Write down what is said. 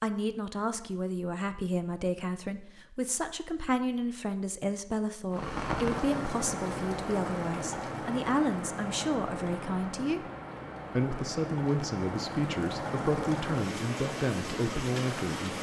I need not ask you whether you are happy here, my dear Catherine. With such a companion and friend as Isabella thought, it would be impossible for you to be otherwise, and the Allens, I'm sure, are very kind to you." And with a sudden wincing of his features, abruptly turned and bent down to open the lantern